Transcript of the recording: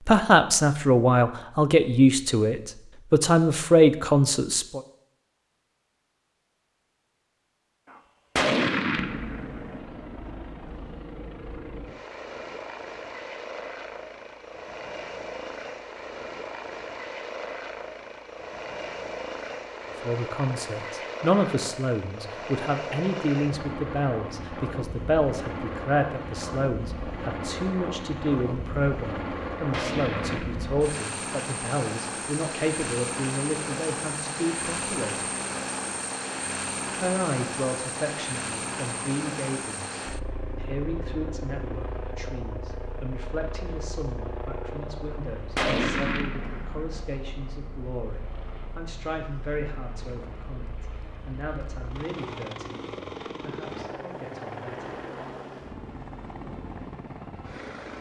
Perhaps after a while I'll get used to it, but I'm afraid concerts spoil. For the concert, none of the Sloanes would have any dealings with the Bells because the Bells had declared that the Sloanes had too much to do in the programme, and the Sloanes had retorted that the Bells were not capable of doing the little they had to do properly. Her eye dwelt affectionately on Green Gables, peering through its network of trees and reflecting the sunlight back from its windows in several little coruscations of glory. I'm striving very hard to overcome it, and now that I'm really 30, perhaps I'll get on better.